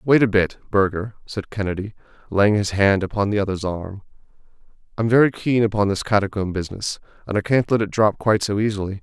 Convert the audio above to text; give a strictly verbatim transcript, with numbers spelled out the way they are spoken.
"Wait a bit, Burger," said Kennedy, laying his hand upon the other's arm. "I'm very keen upon this catacomb business, and I can't let it drop quite so easily.